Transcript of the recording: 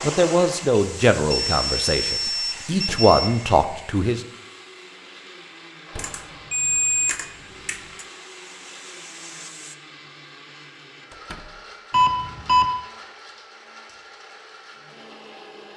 But there was no general conversation. Each one talked to his...